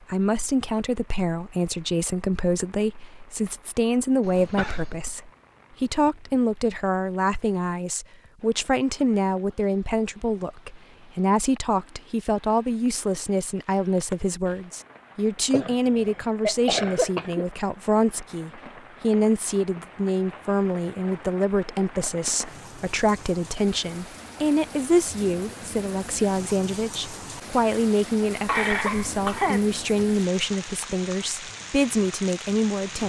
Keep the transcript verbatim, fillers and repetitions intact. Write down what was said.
I must encounter the peril, answered Jason composedly, since it stands in the way of my purpose. He talked and looked at her laughing eyes, which frightened him now with their impenetrable look, and as he talked, he felt all the uselessness and idleness of his words. Your too animated conversation this evening with Count Vronsky, he enunciated the name firmly and with deliberate emphasis, attracted attention. "And is this you?" said Alexey Alexandrovitch, quietly making an effort over himself and restraining the motion of his fingers. "Bids me to make any more attempt